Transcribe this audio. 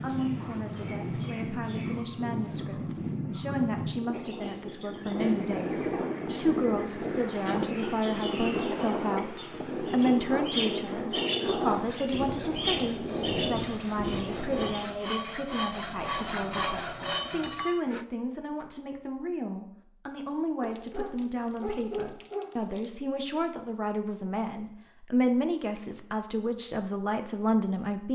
cornered the desk lay a pile of finished manuscript, showing that she must have been at this work for many days. The two girls stood there until the fire had burnt itself out, and then turned to each other. "Father said you wanted to study, but I told him I didn't approve of any of these creeping onto sites to fill with work. I think so many things, and I want to make them real, and the only way is to put them down on paper." Others, he was sure that the writer was a man, and made many guesses as to which of the lights of London it might be.